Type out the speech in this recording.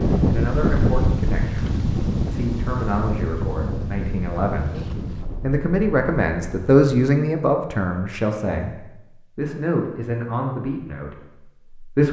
And another important connection. See Terminology Report, 1911. And the committee recommends that those using the above term shall say, "This note is an on-the-beat note.